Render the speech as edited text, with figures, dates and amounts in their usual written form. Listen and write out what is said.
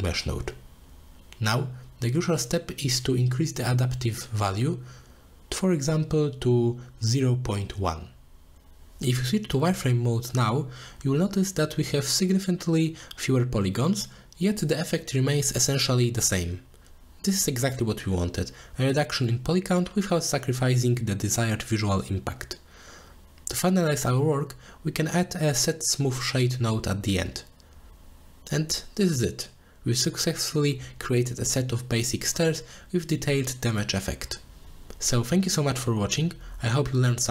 mesh node. Now, the usual step is to increase the adaptive value, for example, to 0.1. If you switch to wireframe mode now, you will notice that we have significantly fewer polygons, yet the effect remains essentially the same. This is exactly what we wanted, a reduction in poly count without sacrificing the desired visual impact. To finalize our work, we can add a set smooth shade node at the end. And this is it. We successfully created a set of basic stairs with detailed damage effect. So thank you so much for watching, I hope you learned something.